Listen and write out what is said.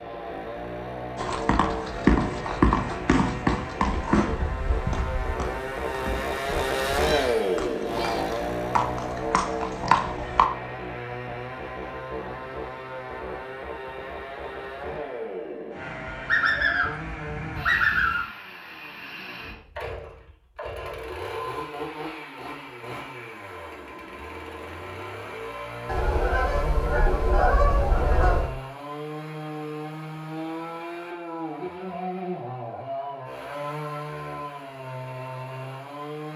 (no speech)